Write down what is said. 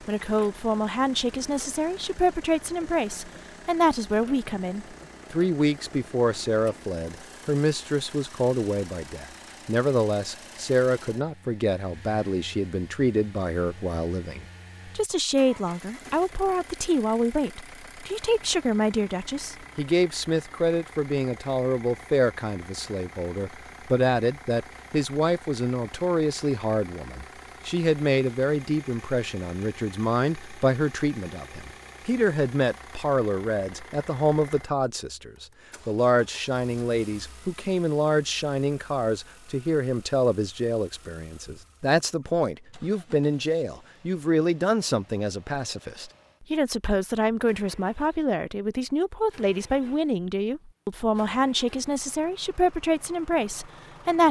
When a cold, formal handshake is necessary, she perpetrates an embrace, and that is where we come in. 3 weeks before Sarah fled, her mistress was called away by death. Nevertheless, Sarah could not forget how badly she had been treated by her while living. Just a shade longer. I will pour out the tea while we wait. Do you take sugar, my dear Duchess? He gave Smith credit for being a tolerable, fair kind of a slaveholder, but added that his wife was a notoriously hard woman. She had made a very deep impression on Richard's mind by her treatment of him. Peter had met Parlor Reds at the home of the Todd sisters, the large, shining ladies who came in large, shining cars to hear him tell of his jail experiences. That's the point. You've been in jail. You've really done something as a pacifist. You don't suppose that I'm going to risk my popularity with these Newport ladies by winning, do you? A formal handshake is necessary. She perpetrates an embrace, and that